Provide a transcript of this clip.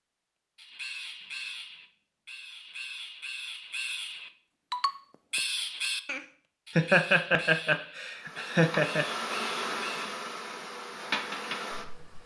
(no speech)